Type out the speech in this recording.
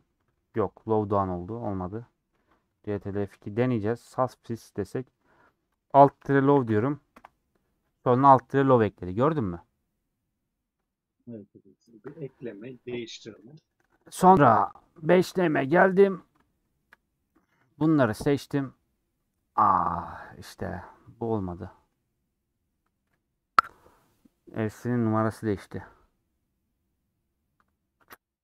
Yok. Low down oldu. Olmadı. CTRL F2 deneyeceğiz. Suspicious desek. Alt-low diyorum. Sonra alt-low ekledi. Gördün mü? Evet. Ekleme, değiştirme. Sonra 5'leme geldim. Bunları seçtim. İşte bu olmadı. Elsinin numarası değişti.